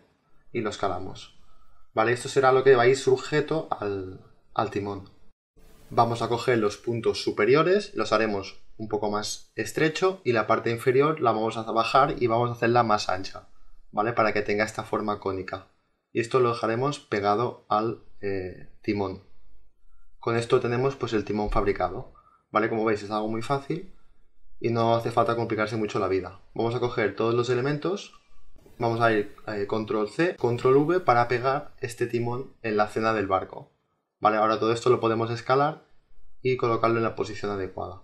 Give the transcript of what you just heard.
y lo escalamos. Vale, esto será lo que va a ir sujeto al timón. Vamos a coger los puntos superiores, los haremos un poco más estrecho y la parte inferior la vamos a bajar y vamos a hacerla más ancha, ¿vale? Para que tenga esta forma cónica. Y esto lo dejaremos pegado al timón. Con esto tenemos pues el timón fabricado, ¿vale? Como veis es algo muy fácil y no hace falta complicarse mucho la vida. Vamos a coger todos los elementos, vamos a ir control C, control V para pegar este timón en la cena del barco. Vale, ahora todo esto lo podemos escalar y colocarlo en la posición adecuada.